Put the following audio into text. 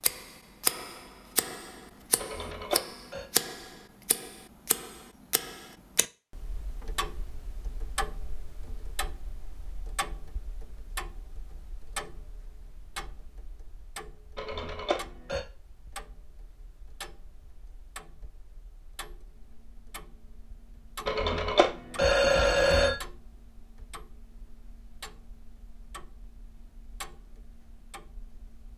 (no speech)